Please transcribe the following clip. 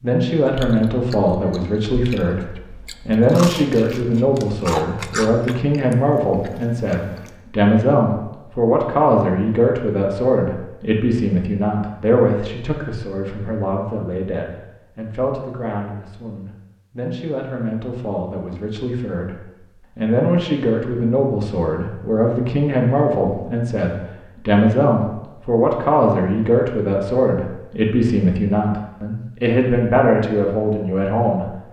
Then she let her mantle fall that was richly furred, and then was she girt with a noble sword, whereof the king had marvelled, and said, Damosel, for what cause are ye girt with that sword? It beseemeth you not. Therewith she took the sword from her love that lay dead, and fell to the ground in a swoon. Then she let her mantle fall that was richly furred, and then was she girt with a noble sword, whereof the king had marvelled, and said, Damosel, for what cause are ye girt with that sword? It beseemeth you not. It had been better to have holden you at home,